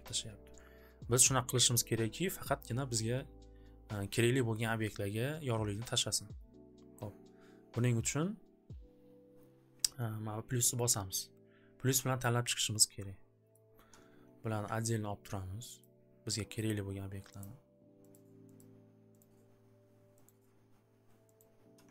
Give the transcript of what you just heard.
tashlayapti. Biz shunaqa qilishimiz kerakki, faqatgina bizga kerakli bo'lgan obyektlarga yorug'likni tashlasin. Xo'p. Buning uchun mana plyusni bosamiz. Plyus bilan tanlab chiqishimiz kerak. Bularni отдельно olib turamiz. Bizga kerakli bo'lgan obyektlarni.